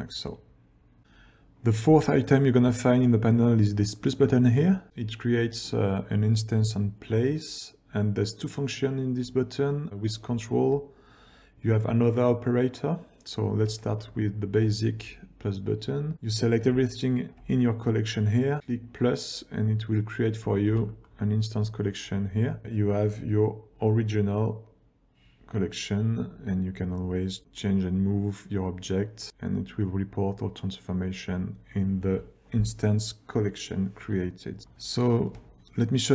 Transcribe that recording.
like so. The fourth item you're gonna find in the panel is this plus button here. It creates an instance on place, and there's two functions in this button. With control, you have another operator. So let's start with the basic plus button. You select everything in your collection here, click plus, and it will create for you an instance collection here. You have your original collection, and you can always change and move your object, and it will report all transformation in the instance collection created. So let me show